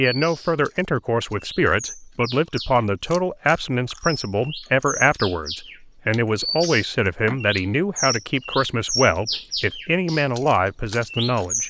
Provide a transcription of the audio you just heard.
He had no further intercourse with spirits, but lived upon the total abstinence principle ever afterwards, and it was always said of him that he knew how to keep Christmas well, if any man alive possessed the knowledge.